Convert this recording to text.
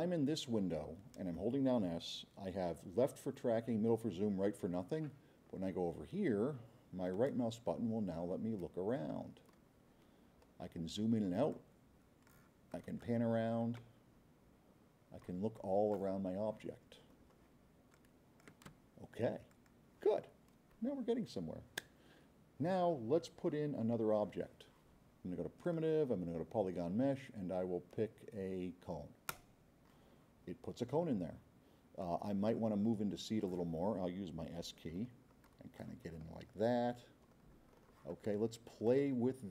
I'm in this window and I'm holding down S. I have left for tracking, middle for zoom, right for nothing. When I go over here, my right mouse button will now let me look around. I can zoom in and out. I can pan around. I can look all around my object. Okay, good. Now we're getting somewhere. Now let's put in another object. I'm going to go to primitive, I'm going to go to polygon mesh, and I will pick a cone. It puts a cone in there. I might want to move into seed a little more. I'll use my S key and kind of get in like that. Okay, let's play with